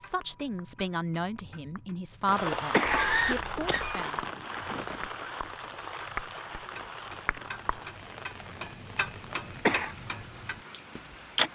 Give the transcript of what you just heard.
Such things being unknown to him in his fatherland, he of course found...